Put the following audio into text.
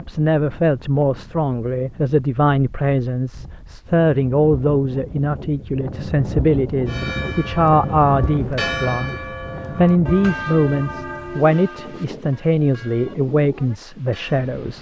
never felt more strongly as a divine presence stirring all those inarticulate sensibilities which are our deepest life, than in these moments when it instantaneously awakens the shadows.